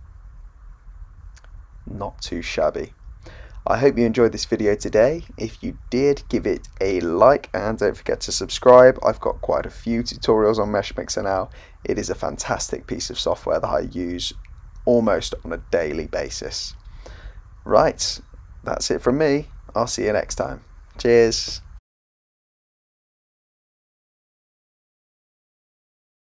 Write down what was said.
Not too shabby. I hope you enjoyed this video today. If you did, give it a like and don't forget to subscribe. I've got quite a few tutorials on Meshmixer now. It is a fantastic piece of software that I use almost on a daily basis. Right, that's it from me. I'll see you next time. Cheers.